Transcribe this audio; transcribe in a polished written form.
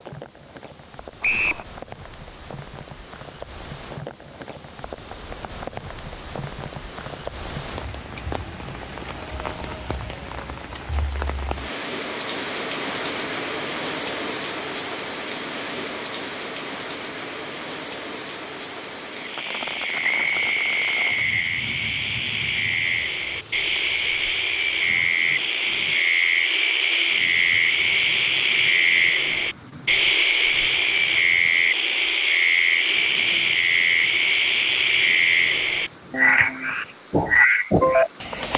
(no speech)